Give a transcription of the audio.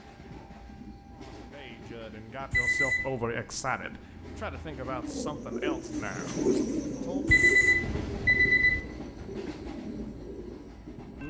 Majored and got yourself overexcited. Try to think about something else now.